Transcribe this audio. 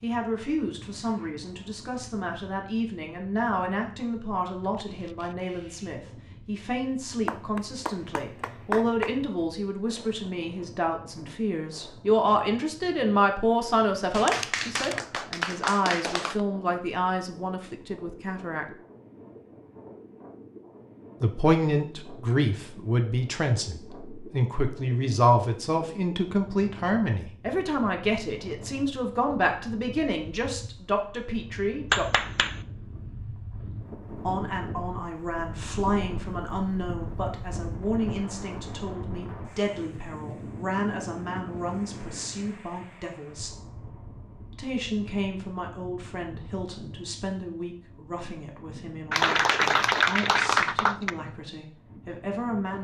He had refused for some reason to discuss the matter that evening, and now, enacting the part allotted him by Nayland Smith, he feigned sleep consistently, although at intervals he would whisper to me his doubts and fears. "You are interested in my poor cynocephalite?" he said, and his eyes were filmed like the eyes of one afflicted with cataract. The poignant grief would be transient and quickly resolve itself into complete harmony. "Every time I get it, it seems to have gone back to the beginning. Just Dr. Petrie, On and on I ran, flying from an unknown, but, as a warning instinct told me, deadly peril. Ran as a man runs, pursued by devils. Invitation came from my old friend Hilton to spend a week roughing it with him in Warwickshire. I accepted with alacrity. If ever a man